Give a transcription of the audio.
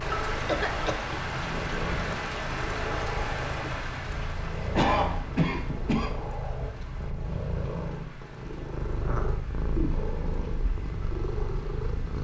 (no speech)